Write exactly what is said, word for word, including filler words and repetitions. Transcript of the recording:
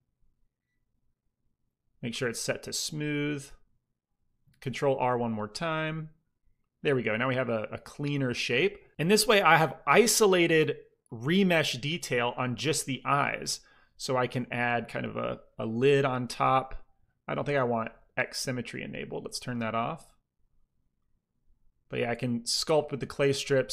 Make sure it's set to smooth. Control R one more time. There we go. Now we have a, a cleaner shape. And this way I have isolated remesh detail on just the eyes. So I can add kind of a, a lid on top. I don't think I want X symmetry enabled. Let's turn that off. But yeah, I can sculpt with the clay strips.